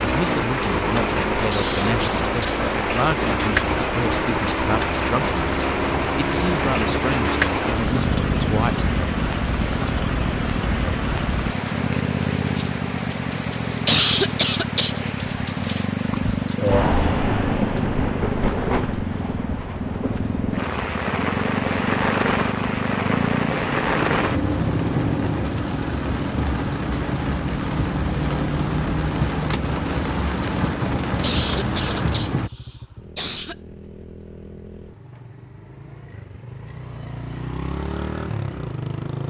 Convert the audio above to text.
As Mr. Monkey had not yet paid off the national debt, largely due to his first business partner's drunkenness, it seems rather strange that he didn't listen to his wife's advice.